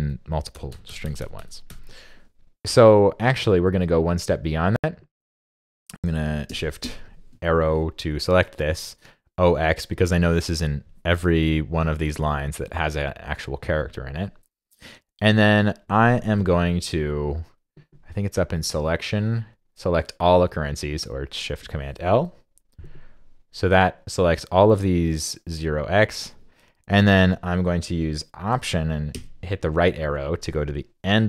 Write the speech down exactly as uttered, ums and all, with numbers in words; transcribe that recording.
multiple strings at once. So actually, we're going to go one step beyond that. I'm going to shift arrow to select this O X because I know this is in every one of these lines that has an actual character in it. And then I am going to, I think it's up in selection, select all occurrences, or shift command L. So that selects all of these zero X. And then I'm going to use option and hit the right arrow to go to the end